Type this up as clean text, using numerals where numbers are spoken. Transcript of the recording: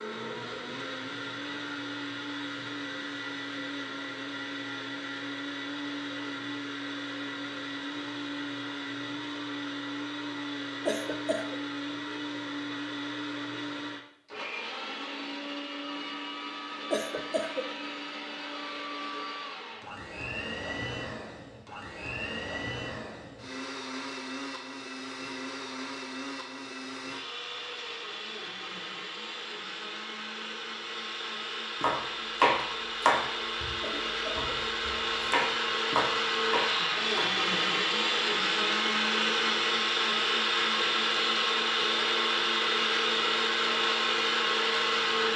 (no speech)